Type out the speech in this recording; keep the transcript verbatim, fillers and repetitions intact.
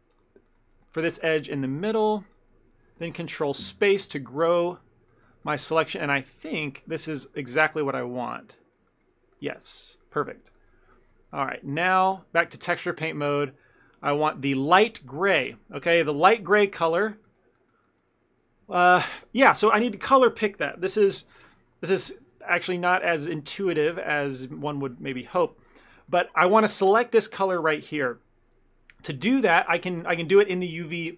for this edge in the middle, then control space to grow my selection. And I think this is exactly what I want. Yes, perfect. All right, now back to texture paint mode. I want the light gray, okay? The light gray color. Uh, yeah, so I need to color pick that. This is, this is actually not as intuitive as one would maybe hope, but I want to select this color right here. To do that, I can, I can do it in the U V